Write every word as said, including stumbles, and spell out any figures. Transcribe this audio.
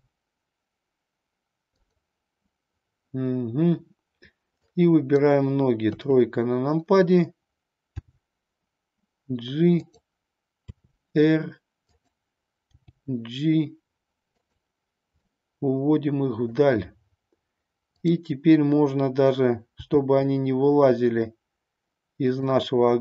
Угу. И выбираем ноги. Тройка на нампаде. G, R, G. Уводим их вдаль. И теперь можно даже, чтобы они не вылазили из нашего